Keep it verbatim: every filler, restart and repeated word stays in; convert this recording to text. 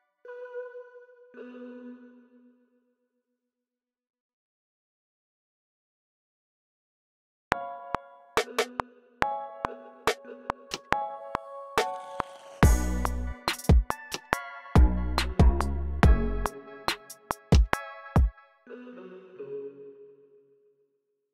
(no speech)